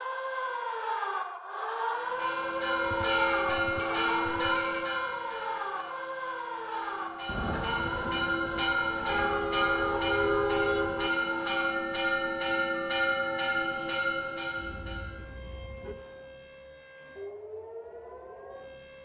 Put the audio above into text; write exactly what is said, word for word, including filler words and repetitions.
(no speech)